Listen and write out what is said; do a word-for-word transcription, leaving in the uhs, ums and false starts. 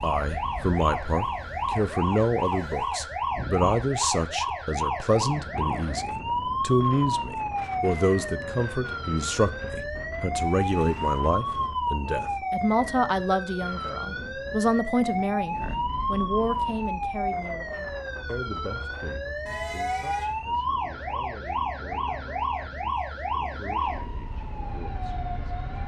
I, for my part, care for no other books, but either such as are pleasant and easy, to amuse me, or those that comfort and instruct me how to regulate my life and death. At Malta, I loved a young girl, was on the point of marrying her, when war came and carried me away. They're the best favor, in such as you already enjoyed the